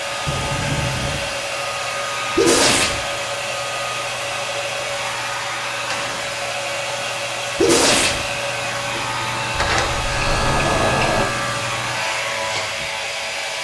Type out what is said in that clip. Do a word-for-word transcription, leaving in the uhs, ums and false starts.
(no speech)